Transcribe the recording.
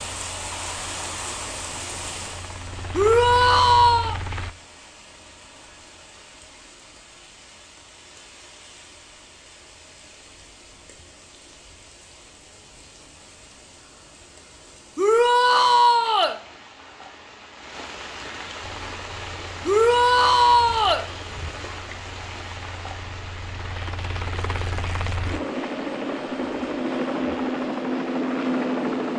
(no speech)